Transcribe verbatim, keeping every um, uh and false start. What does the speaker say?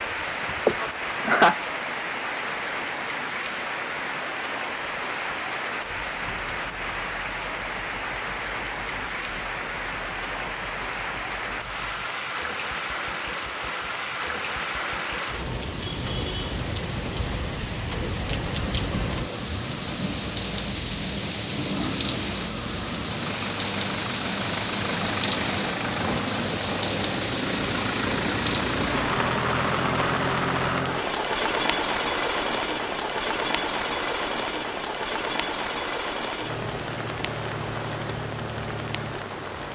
(no speech)